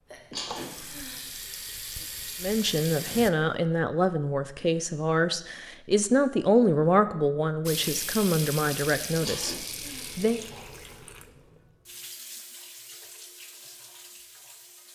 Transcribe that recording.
Mention of Hannah in that Leavenworth case of ours is not the only remarkable one which has come under my direct notice.